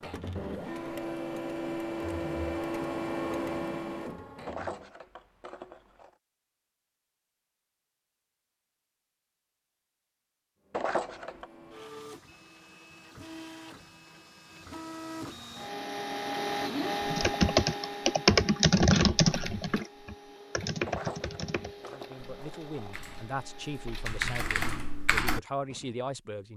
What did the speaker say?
Little wind, and that's chiefly from the south wind, where you could hardly see the icebergs.